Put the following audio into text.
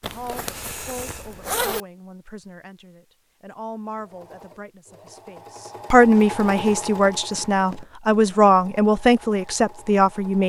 The hall was full overflowing when the prisoner entered it, and all marveled at the brightness of his face. Pardon me for my hasty words just now. I was wrong, and will thankfully accept the offer you made.